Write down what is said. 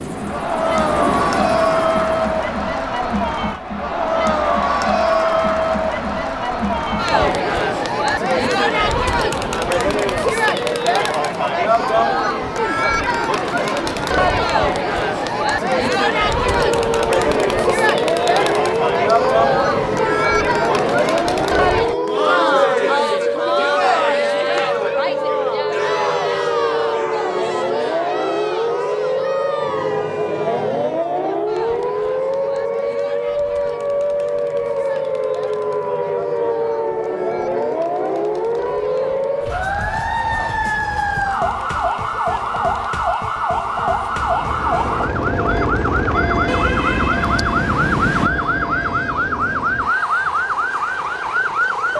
(no speech)